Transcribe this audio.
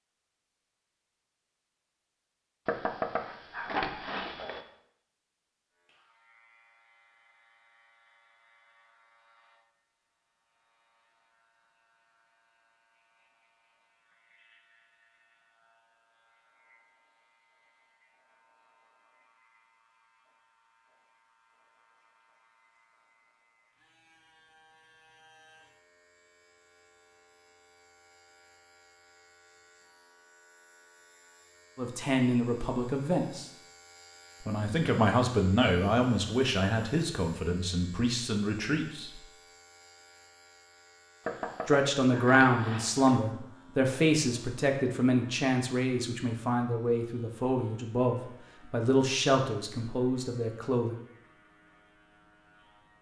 Of 10 in the Republic of Venice. When I think of my husband now, I almost wish I had his confidence in priests and retreats. Stretched on the ground in slumber, their faces protected from any chance rays which may find their way through the foliage above by little shelters composed of their clothing.